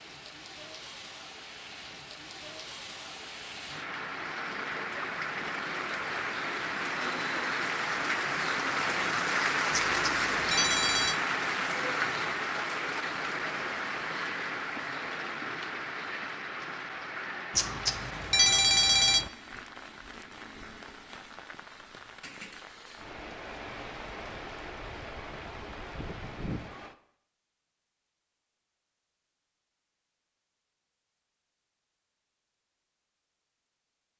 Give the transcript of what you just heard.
(no speech)